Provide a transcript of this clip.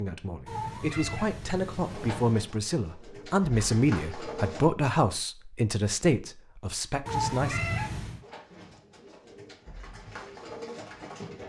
that morning. It was quite 10 o'clock before Miss Priscilla and Miss Amelia had brought the house into the state of speckless nicety.